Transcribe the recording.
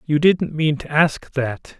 You didn't mean to ask that.